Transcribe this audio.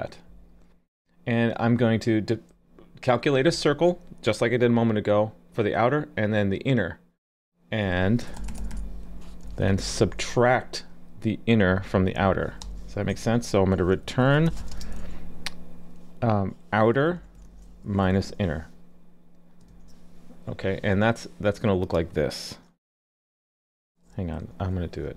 And I'm going to calculate a circle, just like I did a moment ago, for the outer and then the inner. And then subtract the inner from the outer. Does that make sense? So I'm going to return outer minus inner. Okay, and that's going to look like this. Hang on, I'm going to do it.